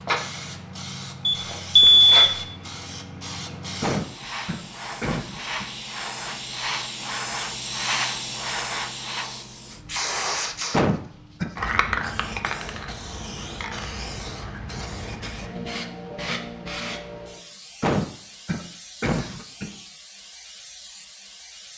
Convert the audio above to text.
(no speech)